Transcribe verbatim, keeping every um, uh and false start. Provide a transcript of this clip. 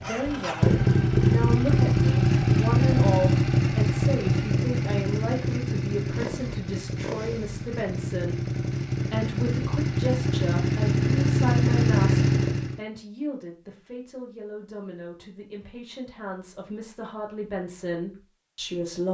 Very well. Now look at me, one and all, and say if you think I am likely to be a person to destroy Mister Benson." And with a quick gesture I threw aside my mask, and yielded the fatal yellow domino to the impatient hands of Mister Hartley Benson. She was